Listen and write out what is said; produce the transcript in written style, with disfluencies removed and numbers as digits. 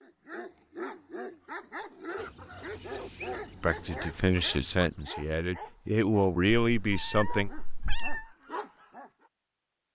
Expected to finish his sentence, he added, "It will really be something..."